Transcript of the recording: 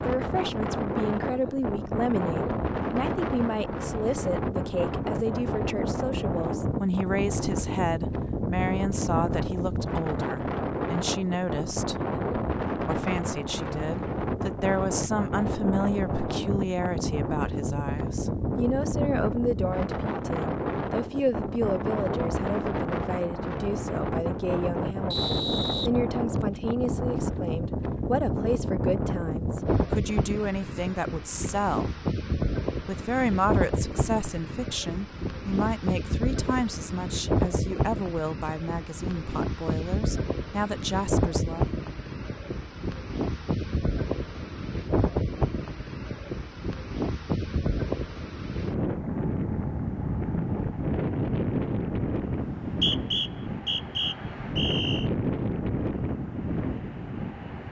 The refreshments would be incredibly weak lemonade, and I think we might solicit the cake as they do for church sociables." When he raised his head, Marian saw that he looked older, and she noticed, or fancied she did, that there was some unfamiliar peculiarity about his eyes. You no sooner opened the door and peeped in, though few of the Beulah villagers had ever been invited to do so by the gay young Hamilton, than your tongue spontaneously exclaimed, "What a place for good times!" "Could you do anything that would sell? With very moderate success in fiction, you might make 3 times as much as you ever will by magazine pot boilers, now that Jasper's left."